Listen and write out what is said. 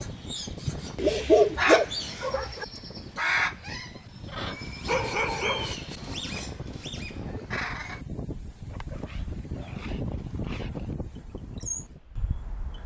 (no speech)